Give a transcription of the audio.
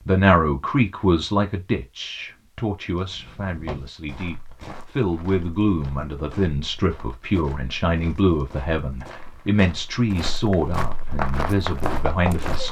The narrow creek was like a ditch, tortuous, fabulously deep, filled with gloom under the thin strip of pure and shining blue of the heaven. Immense trees soared up, invisible behind the